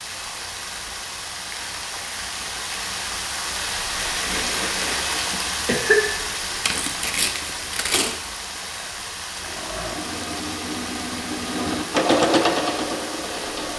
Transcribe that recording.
(no speech)